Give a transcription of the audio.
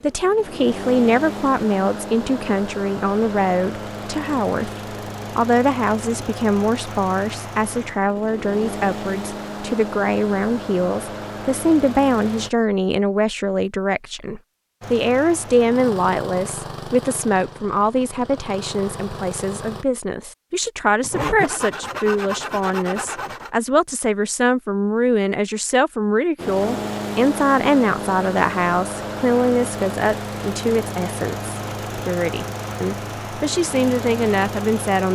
The town of Keighley never quite melts into country on the road to Haworth, although the houses become more sparse as the traveler journeys upwards to the grey round hills that seem to bound his journey in a westerly direction. The air is dim and lightless, with the smoke from all these habitations and places of business. You should try to suppress such foolish fondness, as well to save your son from ruin as yourself from ridicule. Inside and outside of that house, cleanliness goes up into its essence, purity. But she seemed to think enough had been said on